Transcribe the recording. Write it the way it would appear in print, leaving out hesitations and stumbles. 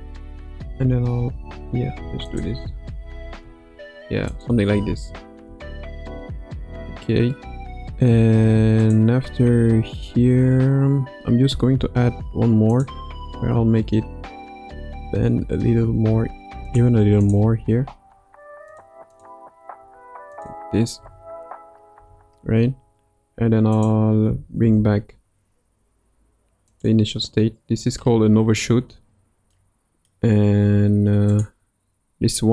and then let's do this. Something like this. Okay, and after here I'm just going to add one more where I'll make it bend a little more, even a little more here, like this, right? And then I'll bring back the initial state. This is called an overshoot, and this one